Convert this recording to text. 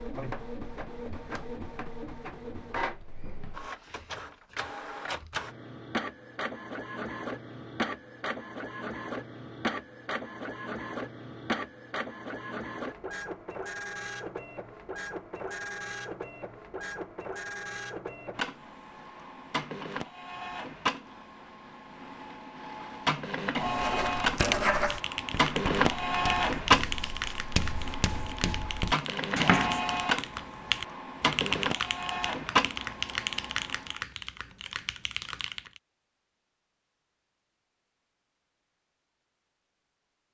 (no speech)